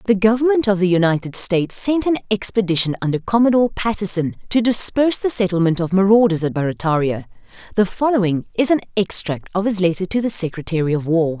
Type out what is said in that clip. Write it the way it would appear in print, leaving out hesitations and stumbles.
The government of the United States sent an expedition under Commodore Patterson to disperse the settlement of marauders at Barataria. The following is an extract of his letter to the Secretary of War.